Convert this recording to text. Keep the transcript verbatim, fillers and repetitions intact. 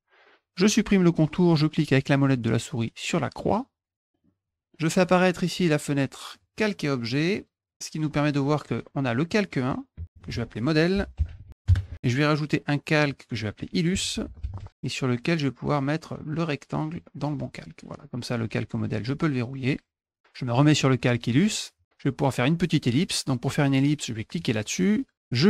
Je supprime le contour, je clique avec la molette de la souris sur la croix. Je fais apparaître ici la fenêtre calque et objet, ce qui nous permet de voir qu'on a le calque un, que je vais appeler modèle, et je vais rajouter un calque que je vais appeler illus, et sur lequel je vais pouvoir mettre le rectangle dans le bon calque. Voilà, comme ça le calque modèle, je peux le verrouiller. Je me remets sur le calque illus, je vais pouvoir faire une petite ellipse, donc pour faire une ellipse, je vais cliquer là-dessus, je